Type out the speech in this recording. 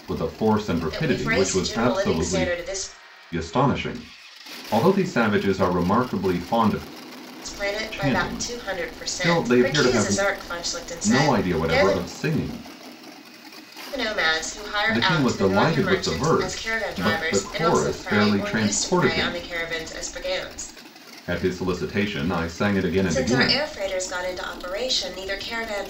with a force and rapidity which was absolutely astonishing. Although these savages are remarkably fond of chanting, still they appear to have no idea whatever of singing. The king was delighted with the verse, but the chorus fairly transported him. At his solicitation, I sang it again and again. Since our air freighters got into operation, neither caravan